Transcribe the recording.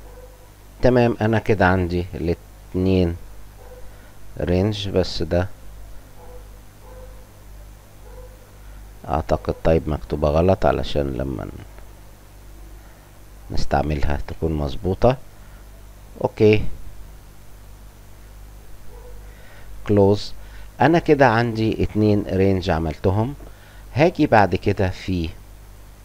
تمام. انا كده عندي الاتنين رينج، بس ده اعتقد طيب مكتوبة غلط علشان لما نستعملها تكون مظبوطة. اوكي كلوز. انا كده عندي اتنين رينج عملتهم. هاجي بعد كده في